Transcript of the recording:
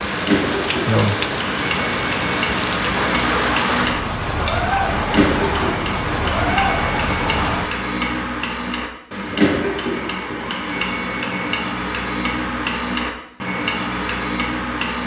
Ja.